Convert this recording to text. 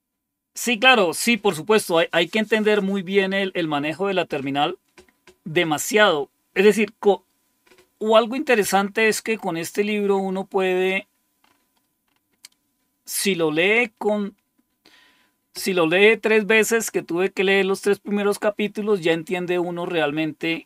Sí, claro, sí, por supuesto. Hay que entender muy bien el manejo de la terminal. Demasiado. Es decir, o algo interesante es que con este libro uno puede, si lo lee si lo lee 3 veces, que tuve que leer los 3 primeros capítulos, ya entiende uno realmente